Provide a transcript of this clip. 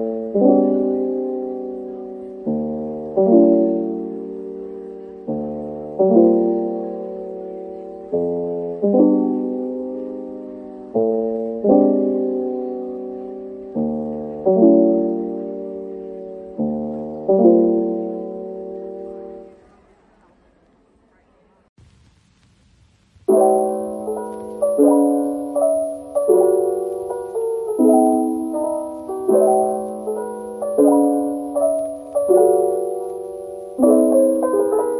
(no speech)